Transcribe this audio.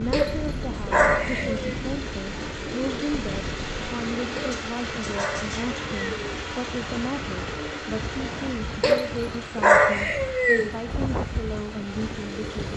master of the house, who was a painter, moved in bed, on which his wife awoke and asked him what was the matter, but he seemed to give away his sanity by biting the pillow and weeping bitterly.